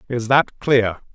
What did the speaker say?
Is that clear?